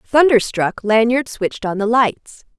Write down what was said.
Thunderstruck, Lanyard switched on the lights.